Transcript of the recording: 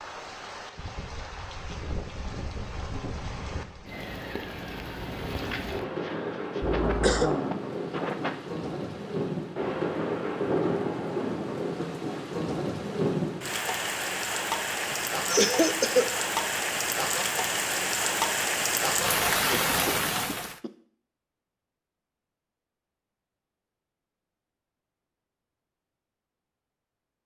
(no speech)